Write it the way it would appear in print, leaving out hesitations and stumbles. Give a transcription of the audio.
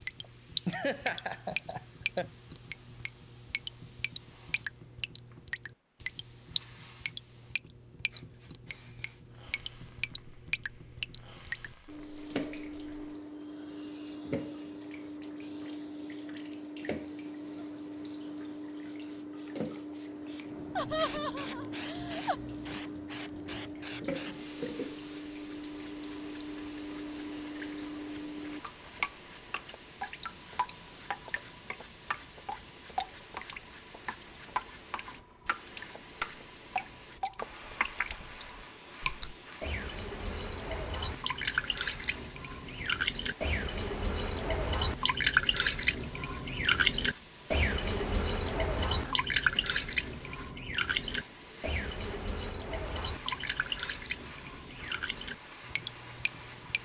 (no speech)